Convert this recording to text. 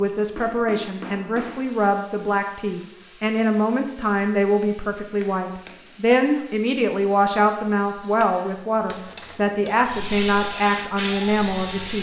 with this preparation and briskly rub the black teeth, and in a moment's time they will be perfectly white. Then immediately wash out the mouth well with water, that the acid may not act on the enamel of the teeth.